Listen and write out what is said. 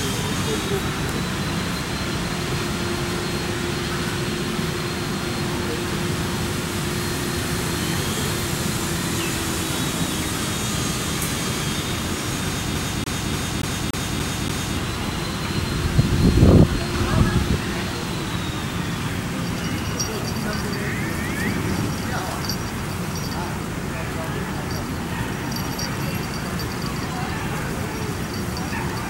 (no speech)